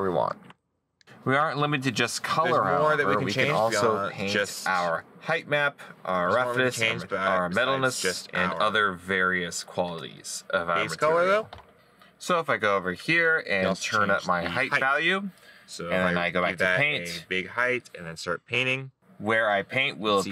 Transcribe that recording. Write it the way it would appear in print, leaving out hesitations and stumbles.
we want. We aren't limited to just color. There's more that we can change. We can also paint just our height map, our roughness, our metalness, and other various qualities of our material. Color, though? So if I go over here and turn up my height value, so and then I go back to paint, a big height, and then start painting. Where I paint will